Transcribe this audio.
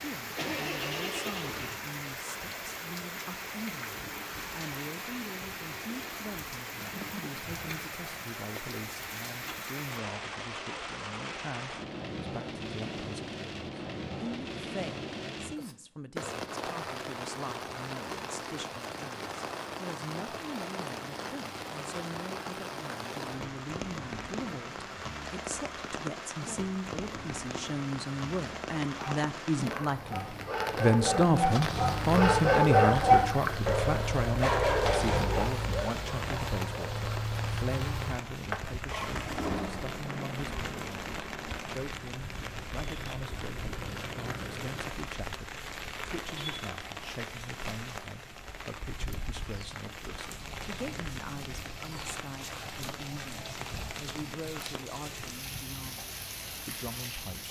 From a distance, partly through this light and sufficient clouds, there is nothing more than a thing, and so no other eye than the illuminated boulevard, except to get some scenes or pieces shown his own work, and that isn't likely. Then Starfman finds him anyhow to a truck with a flat tray on it, receiving a bowl from Whitechapel to Bayswater, a flaring candle in a paper sheet, stuffing among his clothes, goat in, ragged harness broken, extensively chattered, twitching his mouth and shaking his tiny head, a picture of disgrace and obduracy. He gave me an idea of undisguised uneasiness as we drove through the archway beyond. The drumming pipes